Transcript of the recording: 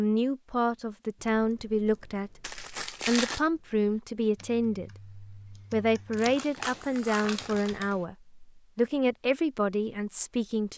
new part of the town to be looked at, and the pump room to be attended, where they paraded up and down for an hour, looking at everybody and speaking to